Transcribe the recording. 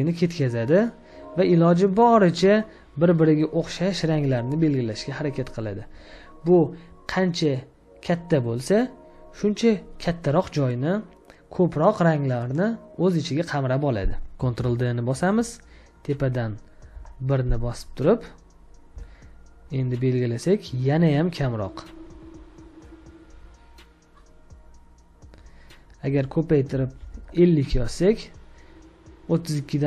ketkazadi va iloji boricha bir-biriga o'xshash ranglarni belgilashga harakat qiladi. Bu qancha katta bo'lsa, shuncha kattaroq joyni, ko'proq ranglarni o'z ichiga qamrab oladi. Ctrl D ni bosamiz, tepadan 1 ni bosib turib, endi belgilasak, yana ham kamroq. Agar ko'paytirib 50 yozsak, 32 dan